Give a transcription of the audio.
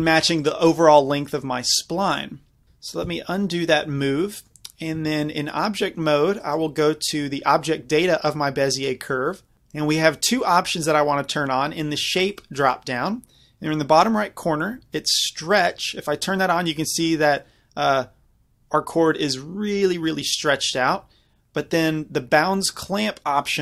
matching the overall length of my spline. So let me undo that move, and then in object mode I will go to the object data of my Bezier curve, and we have two options that I want to turn on in the shape drop down. And in the bottom right corner it's stretch. If I turn that on, you can see that our chord is really stretched out. But then the bounds clamp option